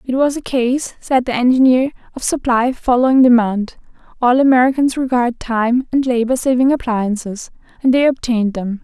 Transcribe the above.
It was a case, said the engineer, of supply following demand. All Americans required time and labor-saving appliances, and they obtained them.